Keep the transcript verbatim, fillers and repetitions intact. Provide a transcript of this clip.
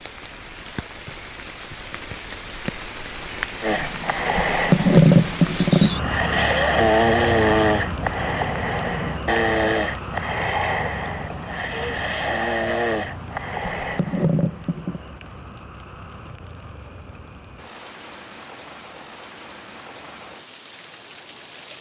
(no speech)